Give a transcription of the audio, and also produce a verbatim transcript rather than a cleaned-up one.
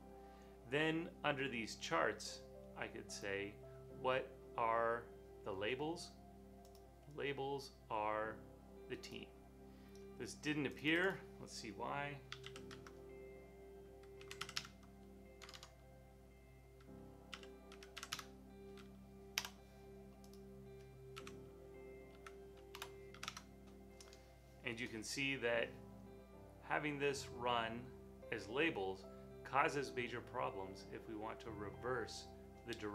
Then under these charts, I could say, what are the labels? Labels are the team. This didn't appear. Let's see why. And you can see that having this run as labels causes major problems if we want to reverse the direction